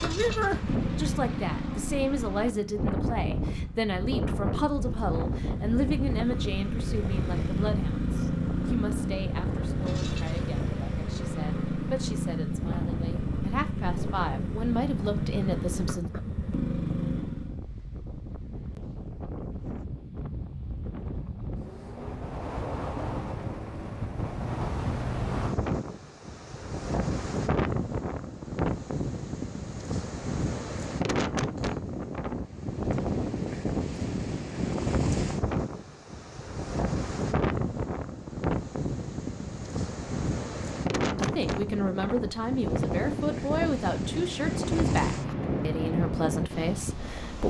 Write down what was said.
river! Just like that, the same as Eliza did in the play. Then I leaped from puddle to puddle, and Living and Emma Jane pursued me like the bloodhounds. You must stay after school and try again, Rebecca, she said. But she said it smilingly. At 5:30, one might have looked in at the Simpsons. We can remember the time he was a barefoot boy without 2 shirts to his back, Kitty in her pleasant face. But